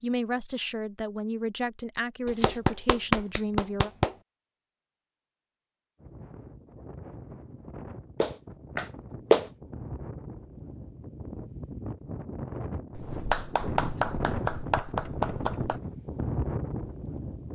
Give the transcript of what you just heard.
you may rest assured that when you reject an accurate interpretation of a dream of your own,